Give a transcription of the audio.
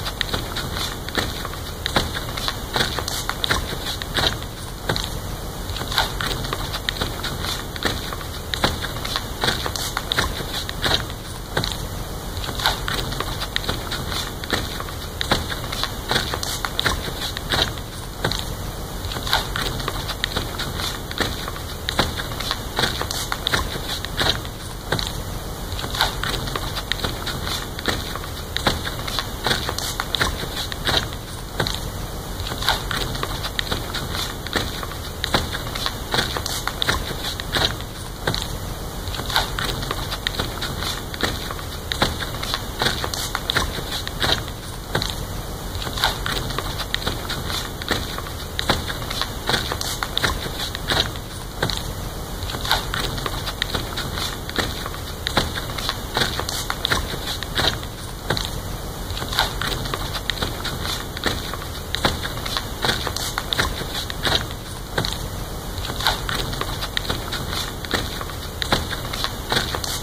(no speech)